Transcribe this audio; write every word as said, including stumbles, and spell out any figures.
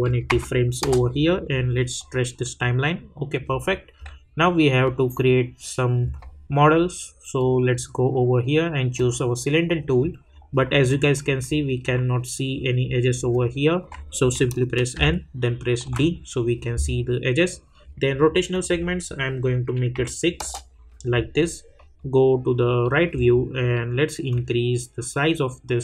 one eighty frames over here, and let's stretch this timeline. Okay, perfect. Now we have to create some models, so let's go over here and choose our cylinder tool. But as you guys can see, we cannot see any edges over here, so simply press N, then press D so we can see the edges. Then rotational segments, I'm going to make it six like this. Go to the right view and let's increase the size of this